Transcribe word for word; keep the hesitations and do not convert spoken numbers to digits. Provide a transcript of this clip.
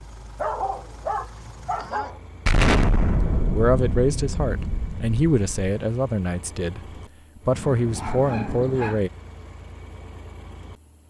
Whereof it raised his heart, and he would essay it as other knights did, but for he was poor and poorly arrayed.